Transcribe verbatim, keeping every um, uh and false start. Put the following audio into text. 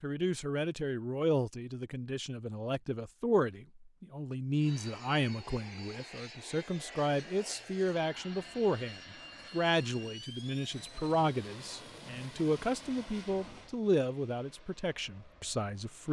To reduce hereditary royalty to the condition of an elective authority, the only means that I am acquainted with are to circumscribe its sphere of action beforehand, gradually to diminish its prerogatives, and to accustom the people to live without its protection, exercise of freedom.